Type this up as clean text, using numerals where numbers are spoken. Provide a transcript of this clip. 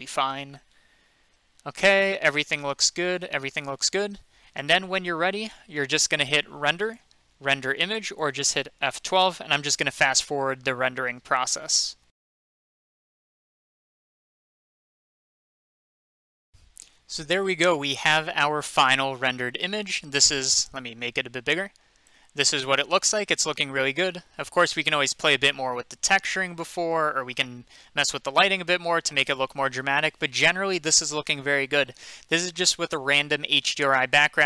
be fine. Okay, everything looks good, everything looks good. And then when you're ready, you're just going to hit render image, or just hit F12, and I'm just going to fast forward the rendering process. So there we go, we have our final rendered image. This is, let me make it a bit bigger. This is what it looks like. It's looking really good. Of course, we can always play a bit more with the texturing before, or we can mess with the lighting a bit more to make it look more dramatic, but generally this is looking very good. This is just with a random HDRI background.